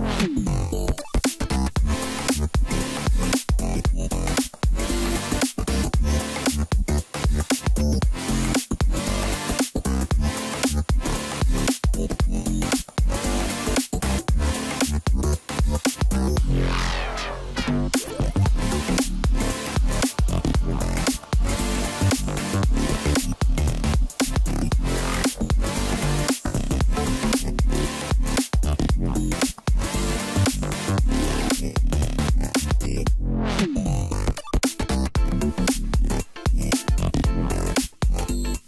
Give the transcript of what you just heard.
(no speech)